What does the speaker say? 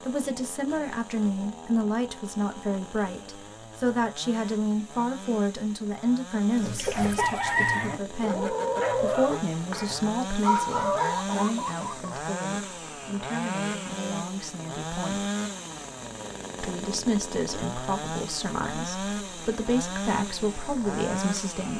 It was a December afternoon, and the light was not very bright, so that she had to lean far forward until the end of her nose almost touched the tip of her pen. Before him was a small peninsula, running out into the lake and terminating in a long sandy point. To be dismissed as improbable surmise, but the basic facts were probably as Mrs. Daniel